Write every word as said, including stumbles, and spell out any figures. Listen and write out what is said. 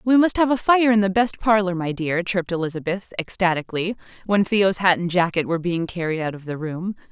"We must have a fire in the best parlor, my dear," chirped Elizabeth, ecstatically, when Theo's hat and jacket were being carried out of the room.